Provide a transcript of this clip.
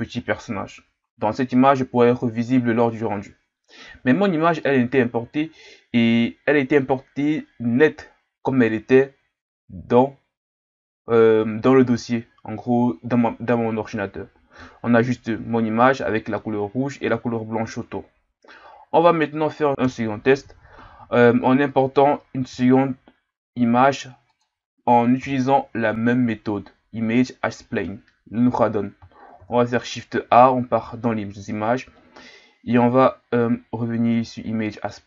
petit personnage. Donc cette image pourrait être visible lors du rendu. Mais mon image, elle était importée et elle était importée nette comme elle était dans le dossier, en gros dans mon ordinateur. On a juste mon image avec la couleur rouge et la couleur blanche autour. On va maintenant faire un second test en important une seconde image en utilisant la même méthode, image as plane. Nous redonne. On va faire Shift A, on part dans les images et on va revenir ici image as